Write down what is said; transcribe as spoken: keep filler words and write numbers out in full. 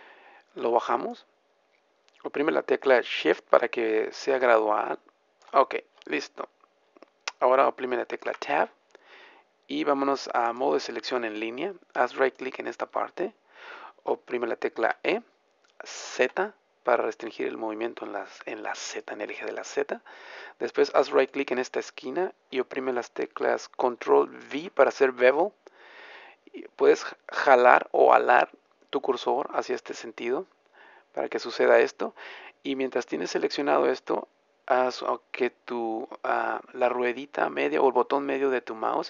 Lo bajamos. Oprime la tecla Shift para que sea gradual. Ok, listo. Ahora oprime la tecla Tab. Y vámonos a modo de selección en línea. Haz right click en esta parte. Oprime la tecla E. Z para restringir el movimiento en, las, en la Z, en el eje de la Z. Después haz right click en esta esquina y oprime las teclas control V para hacer bevel. Y puedes jalar o alar tu cursor hacia este sentido para que suceda esto. Y mientras tienes seleccionado esto, haz que tu, uh, la ruedita media o el botón medio de tu mouse